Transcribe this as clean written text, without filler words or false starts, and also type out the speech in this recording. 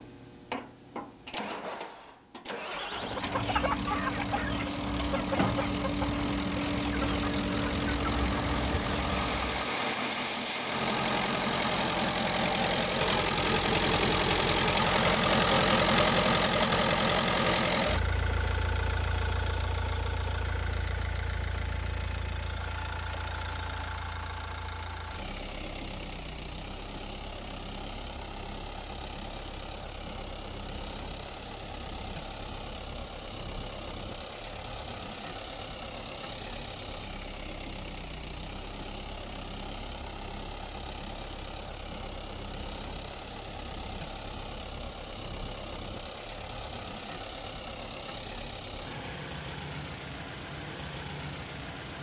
(no speech)